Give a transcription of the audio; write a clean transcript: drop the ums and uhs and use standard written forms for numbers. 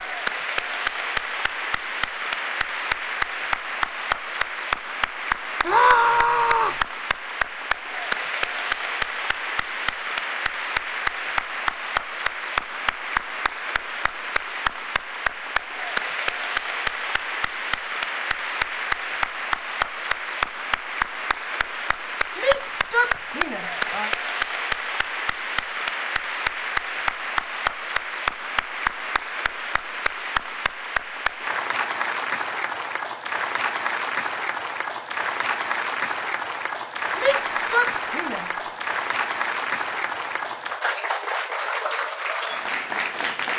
Penis.